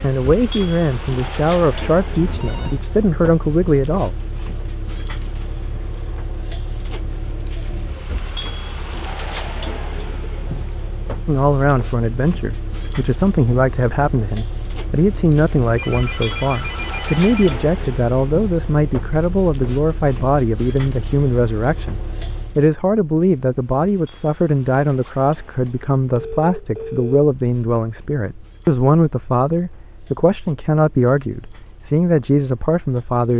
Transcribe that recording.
and away he ran from the shower of sharp beech nuts which didn't hurt Uncle Wiggily at all. Looking all around for an adventure, which is something he'd like to have happen to him, but he had seen nothing like one so far. It may be objected that although this might be credible of the glorified body of even the human resurrection, it is hard to believe that the body which suffered and died on the cross could become thus plastic to the will of the indwelling Spirit. He was one with the Father. The question cannot be argued, seeing that Jesus apart from the Father